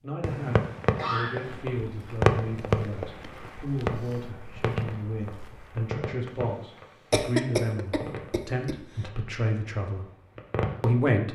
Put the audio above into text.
9.5 will get fields of flowing leaves and birds, pools of water shaking in the wind, and treacherous bogs, green as emerald, to tempt and to betray the traveller. He went